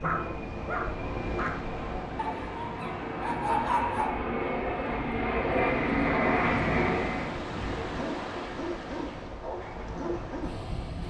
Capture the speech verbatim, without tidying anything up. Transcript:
(no speech)